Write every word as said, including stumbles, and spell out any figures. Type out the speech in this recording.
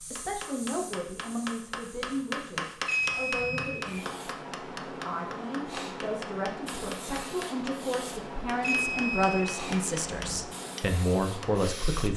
Especially noteworthy among these forbidden wishes are those of incest. Oddly, those directed towards sexual intercourse with parents and brothers and sisters. And more or less quickly